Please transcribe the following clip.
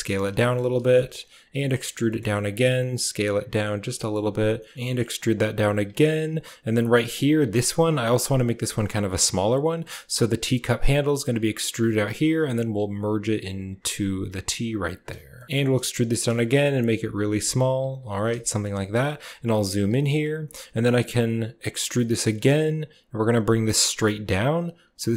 scale it down a little bit, and extrude it down again, scale it down just a little bit, and extrude that down again. And then right here, this one, I also want to make this one kind of a smaller one. So the teacup handle is going to be extruded out here, and then we'll merge it into the T right there. And we'll extrude this down again and make it really small. All right, something like that. And I'll zoom in here, and then I can extrude this again. And we're going to bring this straight down. So